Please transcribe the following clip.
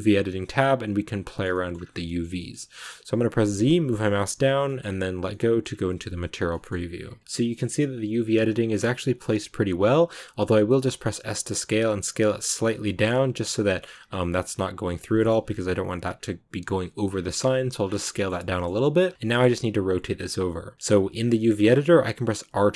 UV editing tab, and we can play around with the UVs. So I'm going to press Z, move my mouse down, and then let go to go into the material preview. So you can see that the UV editing is actually placed pretty well, although I will just press S to scale and scale it slightly down just so that that's not going through at all, because I don't want that to be going over the sign. So I'll just scale that down a little bit. And now I just need to rotate this over. So in the UV editor, I can press R